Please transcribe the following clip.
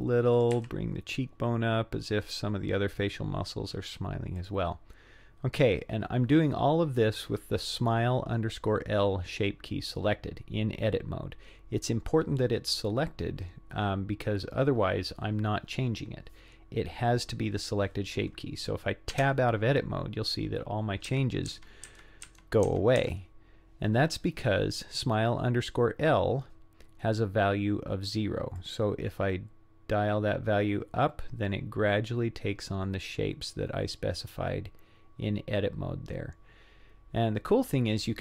little, bring the cheekbone up as if some of the other facial muscles are smiling as well. Okay, and I'm doing all of this with the smile_L shape key selected in edit mode. It's important that it's selected because otherwise I'm not changing it. It has to be the selected shape key. So if I tab out of edit mode, you'll see that all my changes go away. And that's because smile_L has a value of 0. So if I dial that value up, then it gradually takes on the shapes that I specified in edit mode there. And the cool thing is you